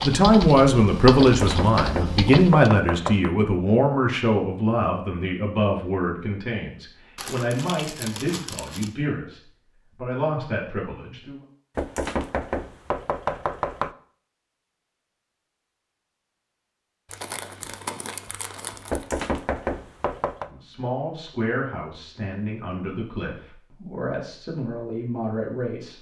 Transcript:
The time was when the privilege was mine of beginning my letters to you with a warmer show of love than the above word contains, when I might and did call you dearest, but I lost that privilege through... small square house standing under the cliff, or at similarly moderate rates.